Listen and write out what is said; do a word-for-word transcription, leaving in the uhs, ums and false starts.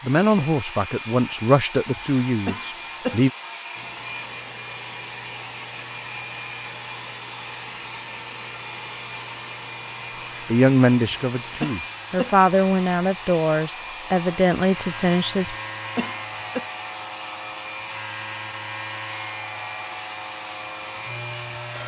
The men on horseback at once rushed at the two youths, leaving the young men discovered too. Her father went out of doors, evidently to finish his